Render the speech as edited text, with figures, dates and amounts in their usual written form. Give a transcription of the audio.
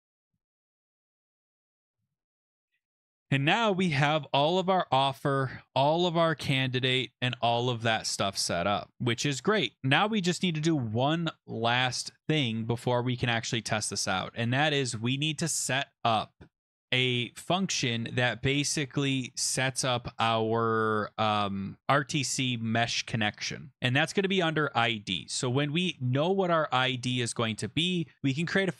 And now we have all of our offer, all of our candidate, and all of that stuff set up, which is great. Now we just need to do one last thing before we can actually test this out. And that is we need to set up a function that basically sets up our RTC mesh connection. And that's going to be under ID. So when we know what our ID is going to be, we can create a